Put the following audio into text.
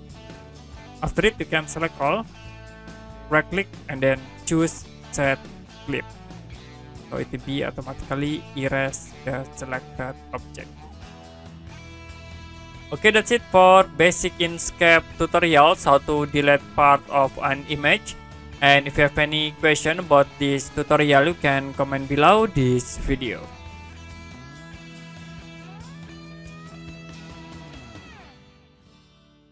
After it, you can select all, right click, and then choose set clip. So it will be automatically erase the selected object. Okay, that's it for basic Inkscape tutorials, how to delete part of an image. And if you have any question about this tutorial, you can comment below this video.